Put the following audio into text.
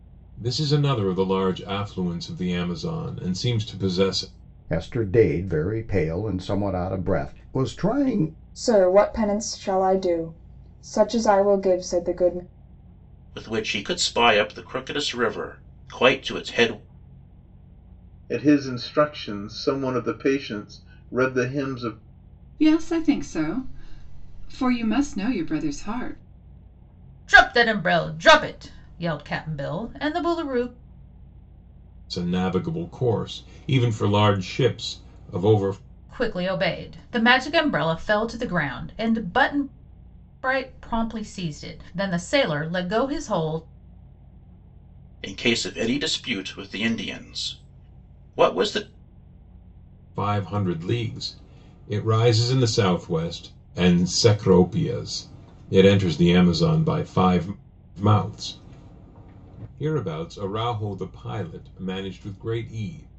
This is another of the large affluents of the Amazon, and seems to possess it. Esther Dade, very pale and somewhat out of breath, was trying. "Sir, what penance shall I do? Such as I will give," said the good man. With which he could spy up the crookedest river, quite to its head. At his instructions, some one of the patients read the hymns of. "Yes, I think so. For you must know your brother's heart." "Drop that umbrella, drop it!" yelled Cap'n Bill, and the Boolooroo. It's a navigable course, even for large ships of over. Quickly obeyed. The magic umbrella fell to the ground, and Button-Bright promptly seized it. Then the sailor let go his hold. In case of any dispute with the Indians. What was the 500 leagues? It rises in the southwest, and Cecropias. It enters the Amazon by 5 mouths. Hereabouts, Araujo the pilot managed with great ease